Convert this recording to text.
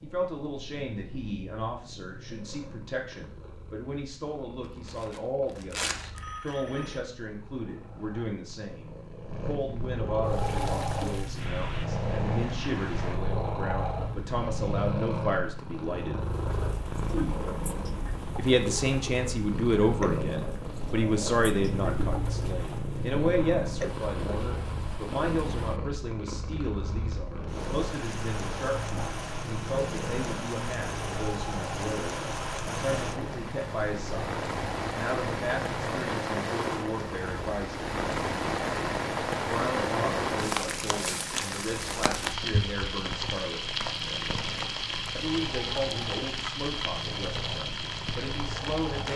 He felt a little shame that he, an officer, should seek protection, but when he stole a look, he saw that all the others, Colonel Winchester included, were doing the same. The cold wind of autumn blew off the hills and mountains, and the men shivered as they lay on the ground, but Thomas allowed no fires to be lighted. If he had the same chance, he would do it over again, but he was sorry they had not caught the sleigh. In a way, yes, replied Warner, but my hills are not bristling with steel as these are. Most of it has been with sharpshooters, and he felt that they would be a match for those who might blow. Sergeant quickly kept by his side, and out of a vast experience in border warfare advised him. Brown fog rose our shoulders, and the red splashes here and there burned scarlet. I believe they called him Old Slowpoke at West Point, but if he's slow and